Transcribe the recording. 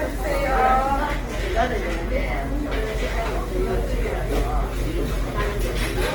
(no speech)